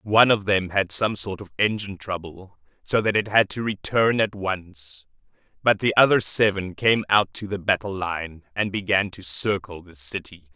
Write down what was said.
One of them had some sort of engine trouble, so that it had to return at once. But the other 7 came out to the battle line and began to circle the city.